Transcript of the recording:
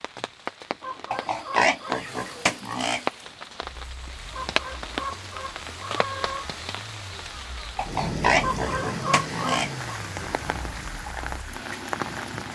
(no speech)